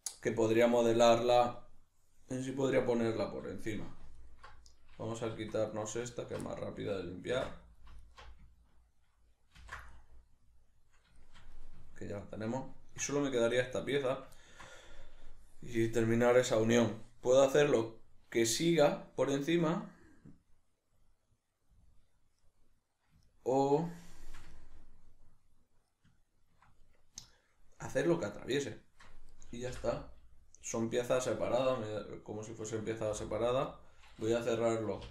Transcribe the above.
que podría modelarla, en sí podría ponerla por encima. Vamos a quitarnos esta, que es más rápida de limpiar, que ya la tenemos, y solo me quedaría esta pieza y terminar esa unión. Puedo hacerlo que siga por encima o hacerlo que atraviese y ya está. Son piezas separadas, como si fuesen piezas separadas. Voy a cerrarlo